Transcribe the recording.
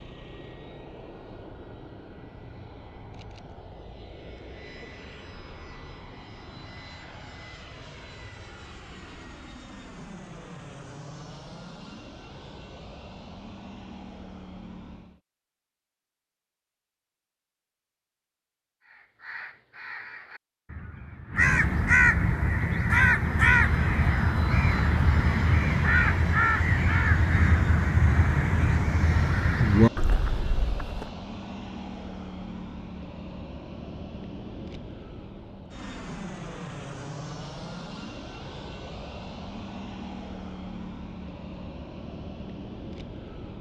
(no speech)